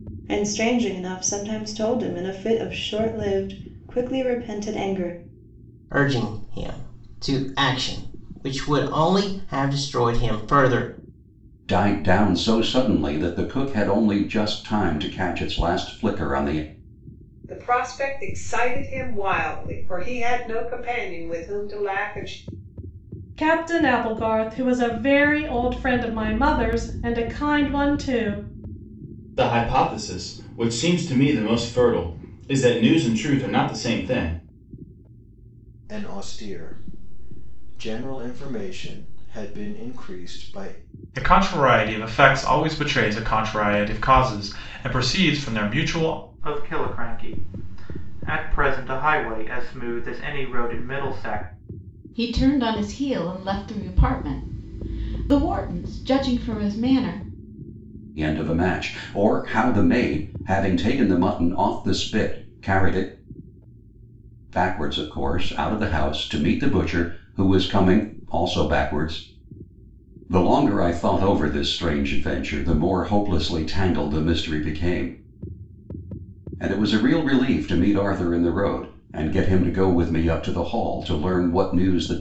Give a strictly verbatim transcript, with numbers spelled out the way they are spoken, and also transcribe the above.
and strangely enough sometimes told him in a fit of short-lived, quickly repented anger, urging him to action which would only have destroyed him further. Died down so suddenly that the cook had only just time to catch its last flicker on the... The prospect excited him wildly, for he had no companion with whom to laugh and... Sh- Captain Applegarth, who was a very old friend of my mother's, and a kind one too. The hypothesis, which seems to me the most fertile, is that news and truth are not the same thing. And austere. General information had been increased by... The contrariety of effects always betrays a contrariety of causes, and proceeds from their mutual... of Killiecrankie. At present a highway as smooth as any road in Middlesex. He turned on his heel and left the apartment. The Whartons, judging from his manner... The end of a match, or how the maid, having taken the mutton off the spit, carried it... backwards, of course, out of the house to meet the butcher, who was coming, also backwards. The longer I thought over this strange adventure, the more hopelessly tangled the mystery became. And it was a real relief to meet Arthur in the road, and get him to go with me up to the hall to learn what news the